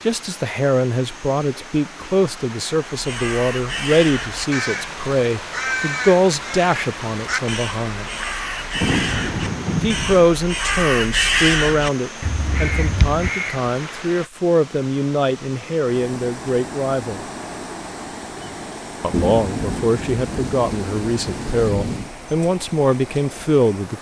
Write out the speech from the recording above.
Just as the heron has brought its beak close to the surface of the water, ready to seize its prey, the gulls dash upon it from behind. Pea crows in turn stream around it, and from time to time 3 or 4 of them unite in harrying their great rival. Not long before she had forgotten her recent peril, and once more became filled with the